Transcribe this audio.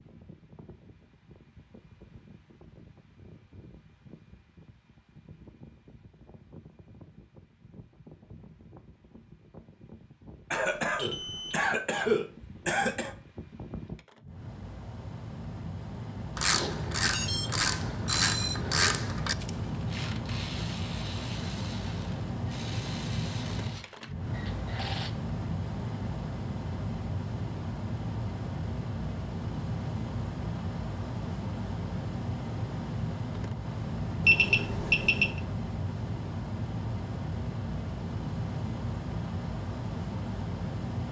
(no speech)